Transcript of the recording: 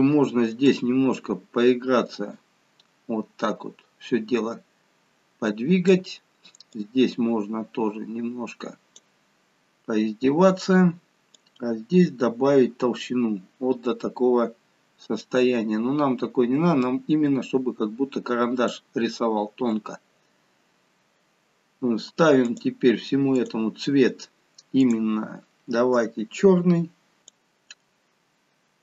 Можно здесь немножко поиграться. Вот так вот все дело подвигать. Здесь можно тоже немножко поиздеваться. А здесь добавить толщину. Вот до такого состояния. Но нам такой не надо. Нам именно чтобы как будто карандаш рисовал тонко. Ставим теперь всему этому цвет. Именно давайте черный.